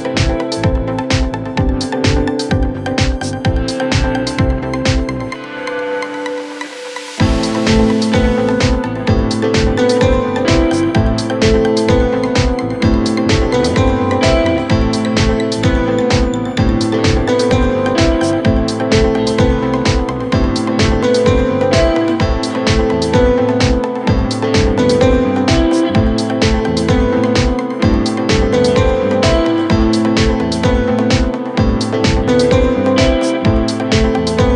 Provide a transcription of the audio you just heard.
(no speech)